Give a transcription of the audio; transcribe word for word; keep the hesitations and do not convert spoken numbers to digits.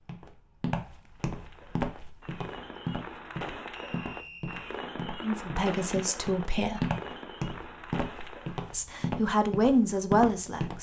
answered Pegasus to appear. You had wings as well as legs.